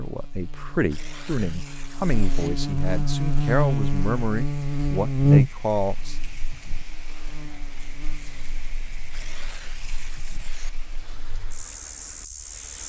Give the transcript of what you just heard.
What a pretty, crooning, humming voice he had. Soon Carol was murmuring what they call